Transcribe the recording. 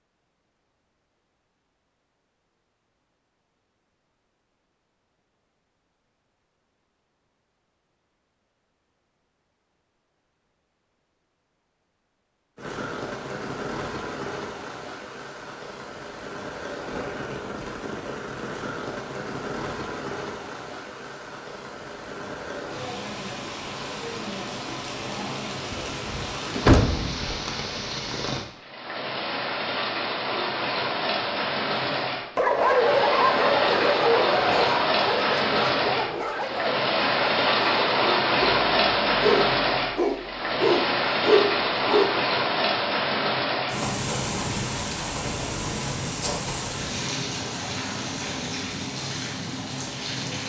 (no speech)